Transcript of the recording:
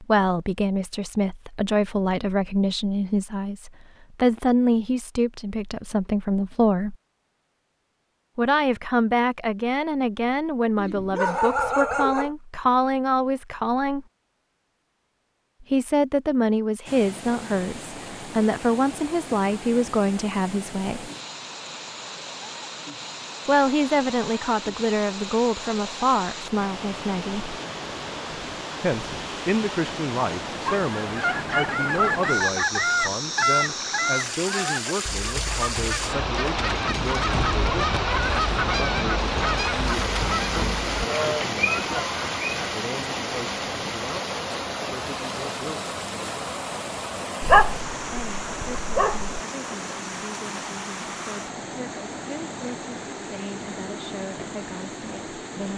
"Well," began Mr. Smith, a joyful light of recognition in his eyes. Then suddenly he stooped and picked up something from the floor. "Would I have come back again and again when my beloved books were calling, always calling?" He said that the money was his, not hers, and that for once in his life he was going to have his way. "Well, he's evidently caught the glitter of the gold from afar," smiled Miss Maggie. Hence, in the Christian life, ceremonies are to be no otherwise looked upon than as builders and workmen look upon those preparations to build